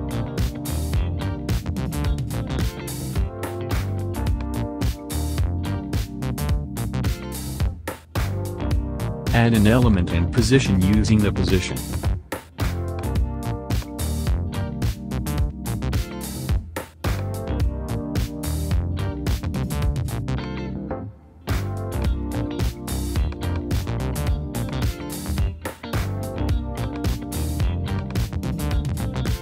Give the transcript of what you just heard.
Add an element and position using the position.